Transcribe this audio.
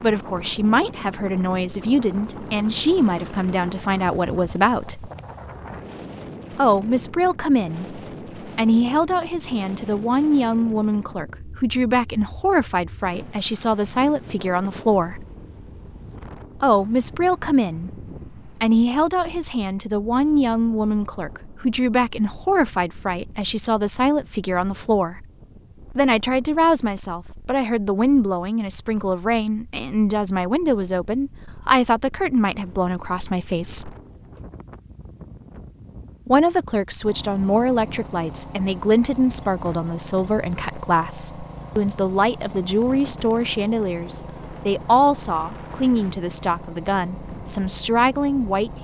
But of course she might have heard a noise if you didn't, and she might have come down to find out what it was about. Oh, Miss Brill, come in." And he held out his hand to the one young woman clerk, who drew back in horrified fright as she saw the silent figure on the floor. "Oh, Miss Brill, come in." And he held out his hand to the one young woman clerk, who drew back in horrified fright as she saw the silent figure on the floor. Then I tried to rouse myself, but I heard the wind blowing and a sprinkle of rain, and as my window was open, I thought the curtain might have blown across my face. One of the clerks switched on more electric lights, and they glinted and sparkled on the silver and cut glass. Into the light of the jewelry store chandeliers, they all saw, clinging to the stock of the gun, some straggling white